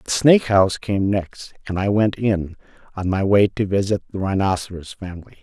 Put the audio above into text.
The snake house came next, and I went in on my way to visit the rhinoceros family.